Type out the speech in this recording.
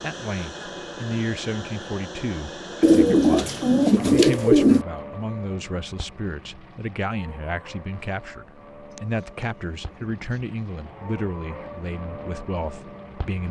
at length in the year 1742, I think it was. It became whispered about among those restless spirits that a galleon had actually been captured, and that the captors had returned to England literally laden with wealth, being